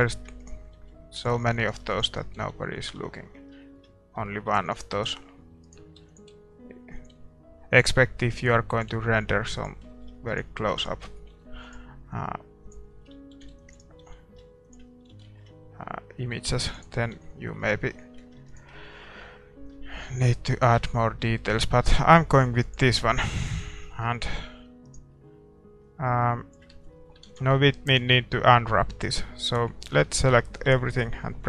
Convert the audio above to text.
There's so many of those that nobody is looking. Only one of those. Expect if you are going to render some very close up images, then you maybe need to add more details, but I'm going with this one. And now we need to unwrap this, so let's select everything and